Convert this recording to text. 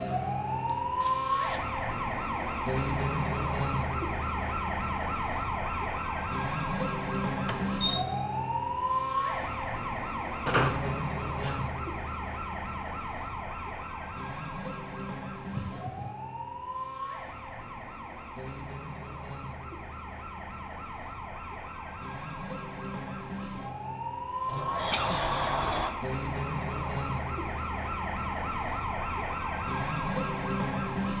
(no speech)